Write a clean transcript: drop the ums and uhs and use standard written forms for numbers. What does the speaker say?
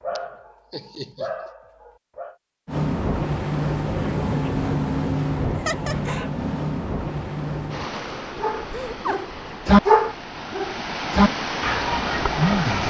(no speech)